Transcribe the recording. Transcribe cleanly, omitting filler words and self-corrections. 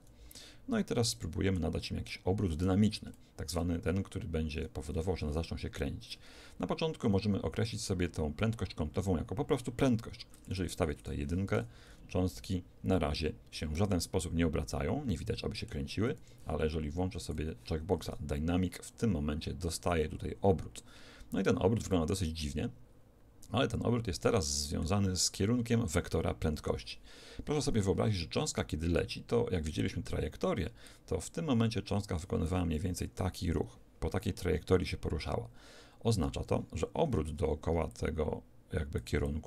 No i teraz spróbujemy nadać im jakiś obrót dynamiczny, tak zwany ten, który będzie powodował, że one zaczną się kręcić. Na początku możemy określić sobie tą prędkość kątową jako po prostu prędkość. Jeżeli wstawię tutaj 1, cząstki na razie się w żaden sposób nie obracają, nie widać, aby się kręciły, ale jeżeli włączę sobie checkboxa Dynamic, w tym momencie dostaję tutaj obrót. No i ten obrót wygląda dosyć dziwnie, ale ten obrót jest teraz związany z kierunkiem wektora prędkości. Proszę sobie wyobrazić, że cząstka, kiedy leci, to jak widzieliśmy trajektorię, to w tym momencie cząstka wykonywała mniej więcej taki ruch, po takiej trajektorii się poruszała. Oznacza to, że obrót dookoła tego jakby kierunku